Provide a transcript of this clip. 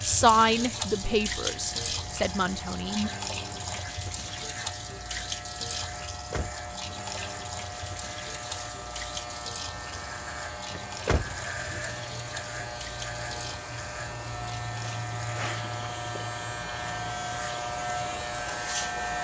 "Sign the papers," said Montoni.